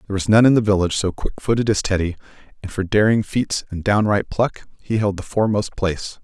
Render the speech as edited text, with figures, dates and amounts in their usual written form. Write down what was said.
There was none in the village so quick-footed as Teddy, and for daring feats and downright pluck, he held the foremost place.